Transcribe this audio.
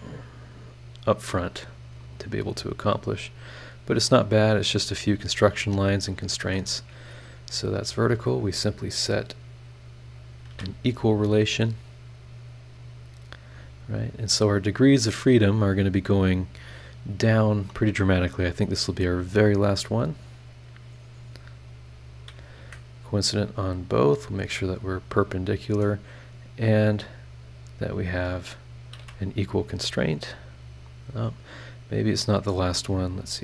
up front to be able to accomplish. But it's not bad, it's just a few construction lines and constraints. So that's vertical. We simply set an equal relation, right? And so our degrees of freedom are going to be going down pretty dramatically. I think this will be our very last one. Coincident on both. We'll make sure that we're perpendicular and that we have an equal constraint. Oh, maybe it's not the last one. Let's see.